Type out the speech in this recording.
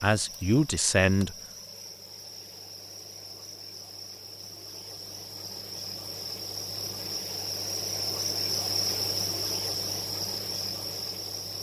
as you descend.